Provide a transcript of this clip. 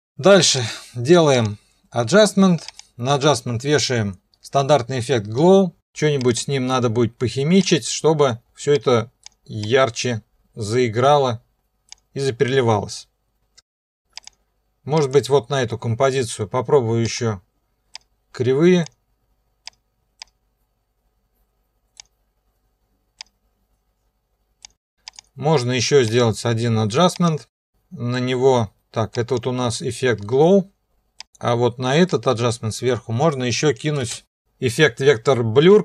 Дальше делаем Adjustment. На Adjustment вешаем стандартный эффект Glow. Что-нибудь с ним надо будет похимичить, чтобы все это ярче заиграло и запереливалось. Может быть, вот на эту композицию попробую еще кривые. Можно еще сделать один Adjustment. На него, так, это вот у нас эффект Glow. А вот на этот Adjustment сверху можно еще кинуть эффект Vector Blur,